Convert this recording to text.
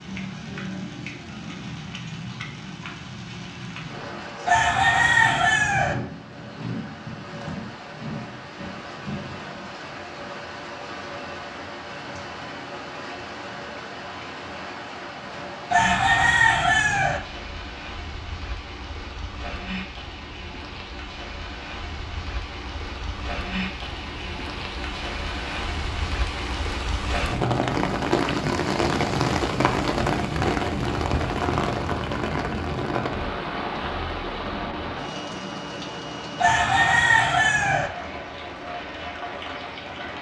(no speech)